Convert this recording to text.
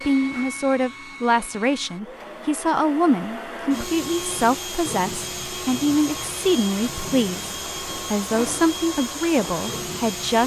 Being in a sort of laceration, he saw a woman completely self-possessed and even exceedingly pleased, as though something agreeable had just